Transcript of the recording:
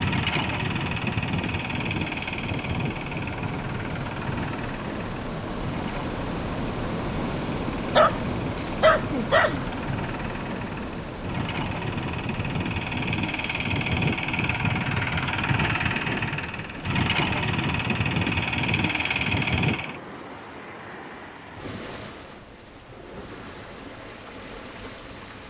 (no speech)